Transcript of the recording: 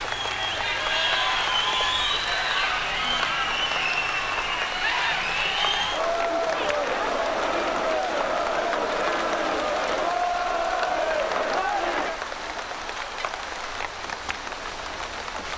(no speech)